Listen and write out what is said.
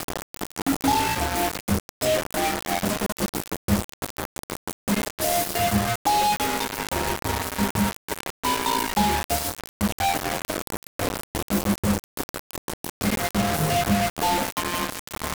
(no speech)